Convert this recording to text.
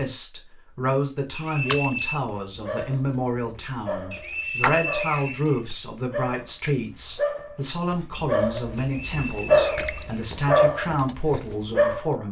East rose the time-worn towers of the immemorial town, the red-tiled roofs of the bright streets, the solemn columns of many temples, and the statue-crowned portals of the Forum.